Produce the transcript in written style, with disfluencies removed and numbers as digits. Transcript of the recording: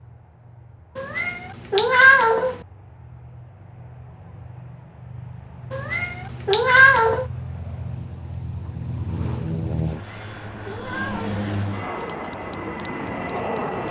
(no speech)